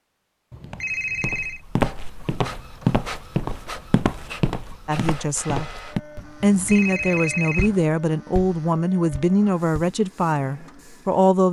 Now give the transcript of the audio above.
That he had just left, and seeing that there was nobody there but an old woman who was bending over a wretched fire, for although